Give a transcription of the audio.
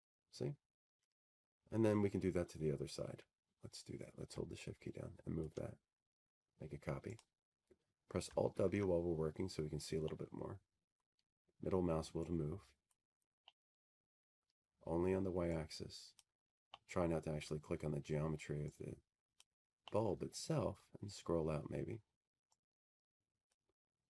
See? And then we can do that to the other side. Let's do that. Let's hold the Shift key down and move that. Make a copy. Press Alt-W while we're working so we can see a little bit more. Middle mouse wheel to move. Only on the Y-axis. Try not to actually click on the geometry of the bulb itself and scroll out maybe.